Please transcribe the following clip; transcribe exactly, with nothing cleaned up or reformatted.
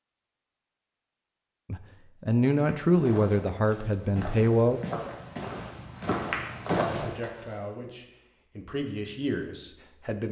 and knew not truly whether the harp had been paywoe, projectile which in previous years had been